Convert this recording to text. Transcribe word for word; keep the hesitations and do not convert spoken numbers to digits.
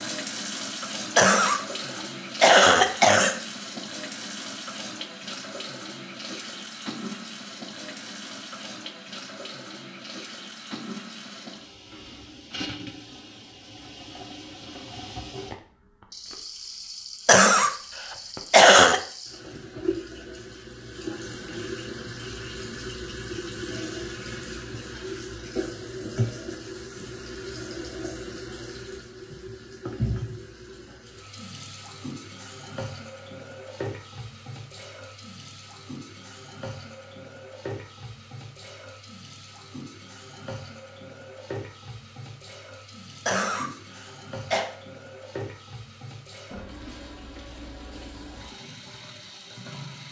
(no speech)